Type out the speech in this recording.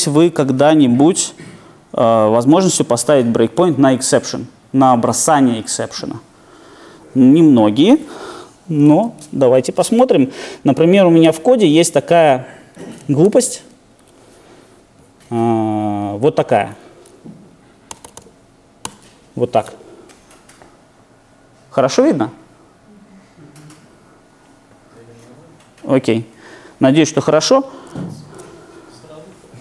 вы когда-нибудь возможностью поставить брейкпоинт на exception, на бросание эксепшена? Немногие, но давайте посмотрим. Например, у меня в коде есть такая глупость, вот такая. Вот так. Хорошо видно? Окей. Надеюсь, что хорошо.